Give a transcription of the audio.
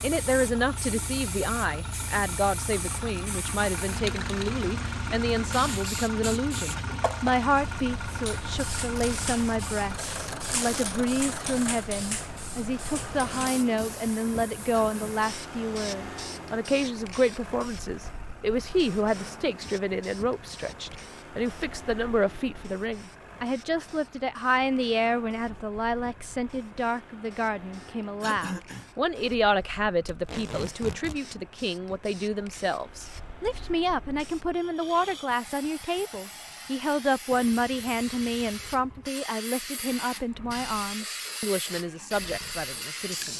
In it there is enough to deceive the eye. Add God Save the Queen, which might have been taken from Lully, and the ensemble becomes an illusion. My heart beats so it shook the lace on my breast, like a breeze from heaven, as he took the high note and then let it go on the last few words. On occasions of great performances, it was he who had the stakes driven in and ropes stretched, and who fixed the number of feet for the ring. I had just lifted it high in the air when out of the lilac-scented dark of the garden came a laugh. One idiotic habit of the people is to attribute to the king what they do themselves. Lift me up and I can put him in the water glass on your table. He held up one muddy hand to me and promptly I lifted him up into my arms. Englishman is a subject rather than a citizen.